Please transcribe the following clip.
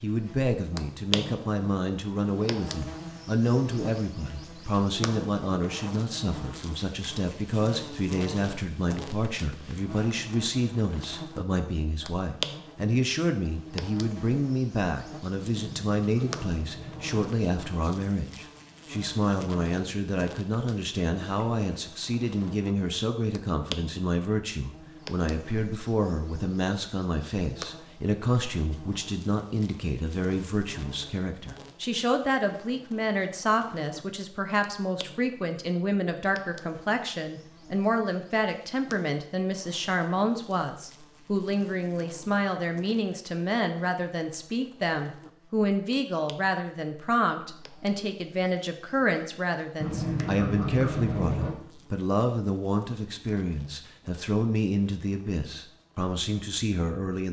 He would beg of me to make up my mind to run away with him, unknown to everybody, promising that my honor should not suffer from such a step because 3 days after my departure, everybody should receive notice of my being his wife. And he assured me that he would bring me back on a visit to my native place shortly after our marriage. She smiled when I answered that I could not understand how I had succeeded in giving her so great a confidence in my virtue when I appeared before her with a mask on my face, in a costume which did not indicate a very virtuous character. She showed that oblique-mannered softness which is perhaps most frequent in women of darker complexion and more lymphatic temperament than Mrs. Charmant's was, who lingeringly smile their meanings to men rather than speak them, who inveigle rather than prompt, and take advantage of currents rather than... I have been carefully brought up, but love and the want of experience have thrown me into the abyss, promising to see her early in